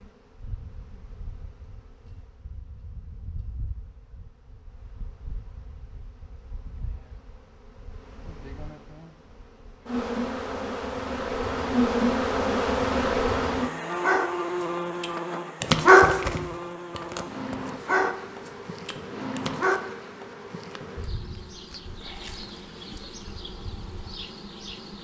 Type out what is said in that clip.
Click on it then.